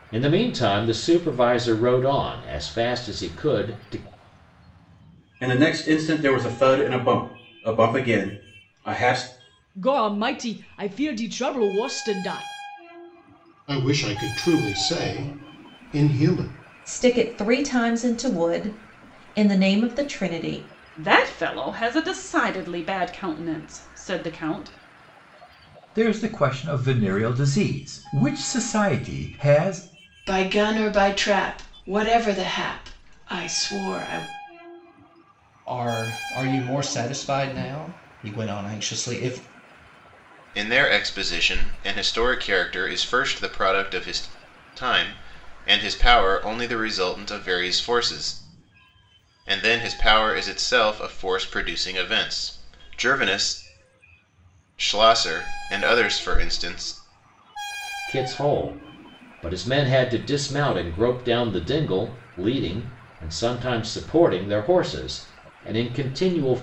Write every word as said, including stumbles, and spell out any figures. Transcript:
In the meantime, the supervisor rode on as fast as he could. To... In the next instant, there was a thud and a bump. A bump again. A half... God almighty, I fear the trouble worse than that. I wish I could truly say, inhuman. Stick it three times into wood, in the name of the Trinity. That fellow has a decidedly bad countenance, said the Count. There's the question of venereal disease. Which society has... By gun or by trap, whatever the hap, I swore I... Are, are you more satisfied now? He went on anxiously. If... In their exposition, an historic character is first the product of his time, and his power only the resultant of various forces. And then his power is itself a force producing events. Gervinus, Schlosser, and others, for instance. Kit's Hole. But his men had to dismount and grope down the dingle, leading, and sometimes supporting their horses, and in continual